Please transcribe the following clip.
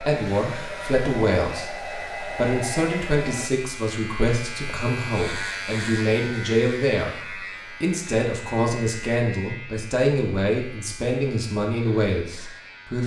Edward fled to Wales, but in 1326 was requested to come home and remain in jail there, instead of causing a scandal by staying away and spending his money in Wales.